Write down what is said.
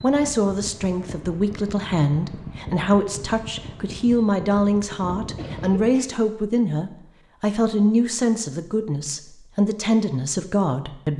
When I saw the strength of the weak little hand, and how its touch could heal my darling's heart and raised hope within her, I felt a new sense of the goodness and the tenderness of God.